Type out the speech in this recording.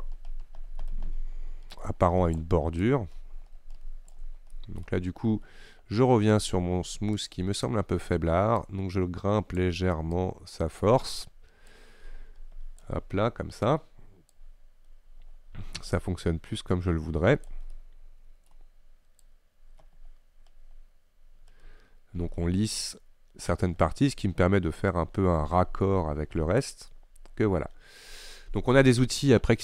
apparent à une bordure. Donc là du coup je reviens sur mon smooth qui me semble un peu faiblard, donc je grimpe légèrement sa force. Hop là, comme ça. Ça fonctionne plus comme je le voudrais. Donc on lisse certaines parties, ce qui me permet de faire un peu un raccord avec le reste. Que voilà. Donc on a des outils après qui